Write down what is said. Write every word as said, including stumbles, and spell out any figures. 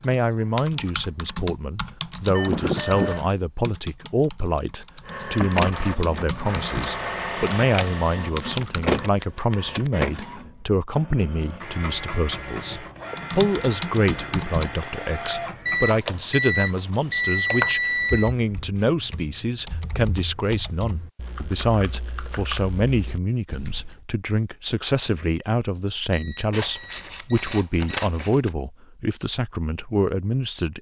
"May I remind you," said Miss Portman, though it is seldom either politic or polite to remind people of their promises, "but may I remind you of something like a promise you made to accompany me to Mister Percival's?" "All as great," replied Doctor X, "but I consider them as monsters which, belonging to no species, can disgrace none. Besides, for so many communicants to drink successively out of the same chalice, which would be unavoidable if the sacrament were administered